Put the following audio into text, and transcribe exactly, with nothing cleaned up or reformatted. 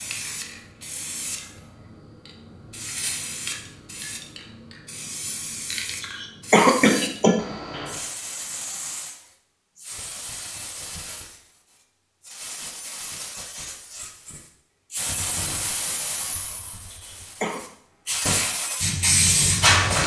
(no speech)